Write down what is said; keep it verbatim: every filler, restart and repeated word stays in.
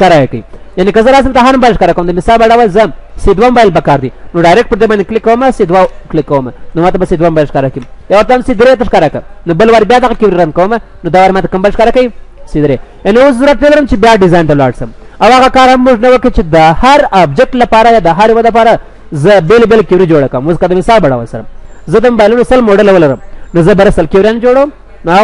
ترای کوي یعنې که زه راسم ته هر موبایل ښکاره کوم د مثال په ډول زه سی دوه موبایل پکار دی نو ډایرکټ پر دې باندې کلیک کوم سی دوه کلیک کوم نو ماته به سی دوه موبایل ښکاره کړي یا ورته هم سی درې ته ښکاره کړه نو بل وار بیا دغه کې رن کوم نو دا وار ماته کوم موبایل ښکاره کوي سی درې یعنې اوس ضرورت نه لرم چې بیا ډیزاین ته لاړ شم او هغه کار هم موږ نه وکړو چې د هر ابجکټ لپاره یا د هر یوه دپاره زه بېل بېل کیوري جوړه کړم اوس که د مثال په ډول سره زه د موبایلونو سل موډل ولرم نو زه به سل کیوریان جوړوم